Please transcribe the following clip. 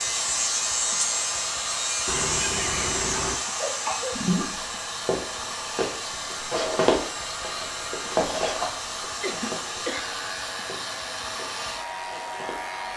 (no speech)